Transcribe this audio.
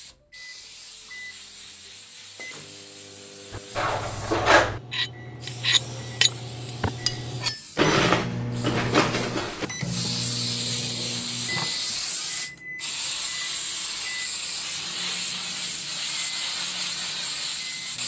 (no speech)